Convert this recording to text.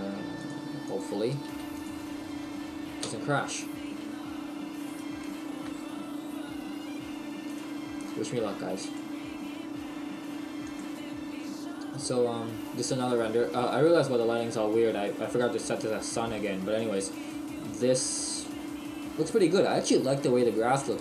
Hopefully. Doesn't crash. Wish me luck, guys. So, this is another render. I realized why the lighting's all weird. I forgot to set this as sun again. But anyways, this looks pretty good. I actually like the way the grass looks.